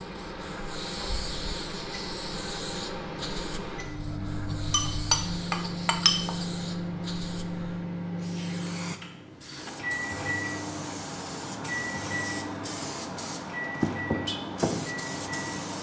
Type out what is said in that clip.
Gut.